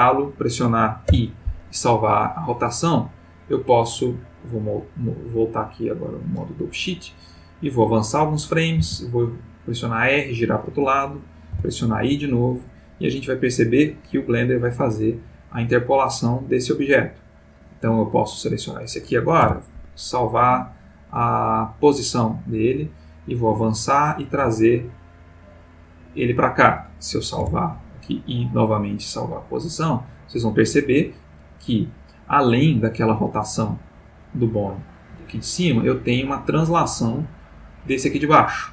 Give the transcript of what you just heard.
pressionar I e salvar a rotação, eu posso, vou voltar aqui agora no modo Double Shift, e vou avançar alguns frames, vou pressionar R, girar para o outro lado, pressionar I de novo, e a gente vai perceber que o Blender vai fazer a interpolação desse objeto. Então eu posso selecionar esse aqui agora, salvar a posição dele, e vou avançar e trazer ele para cá. Se eu salvar aqui e novamente salvar a posição, vocês vão perceber que além daquela rotação do bone aqui de cima, eu tenho uma translação desse aqui de baixo.